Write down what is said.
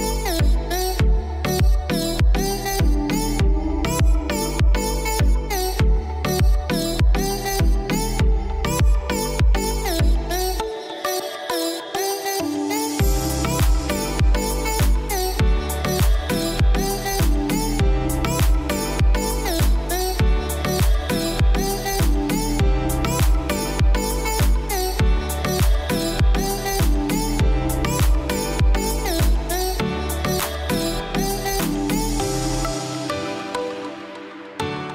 (no speech)